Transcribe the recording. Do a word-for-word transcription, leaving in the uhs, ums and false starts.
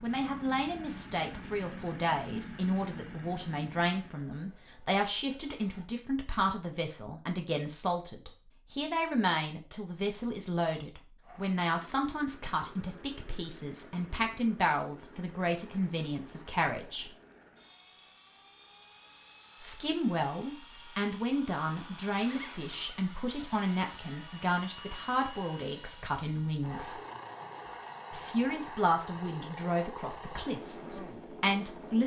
When they have lain in this state three or four days, in order that the water may drain from them, they are shifted into a different part of the vessel, and again salted. Here they remain till the vessel is loaded, when they are sometimes cut into thick pieces and packed in barrels for the greater convenience of carriage. Skim well, and when done, drain the fish and put it on a napkin garnished with hard-boiled eggs cut in rings. A furious blast of wind drove across the cliff, and